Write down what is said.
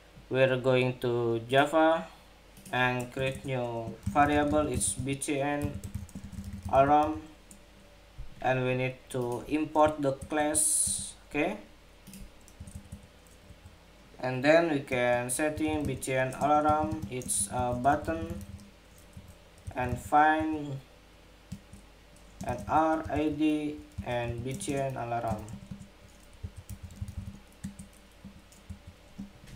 we're going to Java and create new variable. It's btn alarm, and we need to import the class. Okay, and then we can setting btn alarm, it's a button, and find and RID and btn alarm.